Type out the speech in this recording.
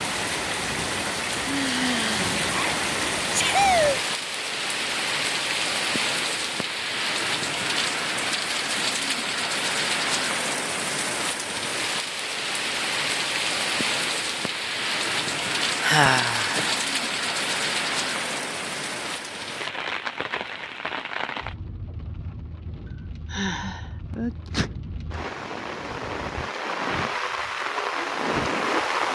(no speech)